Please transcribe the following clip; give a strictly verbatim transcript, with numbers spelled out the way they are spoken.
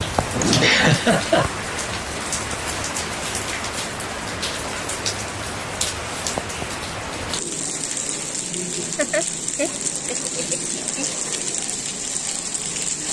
(no speech)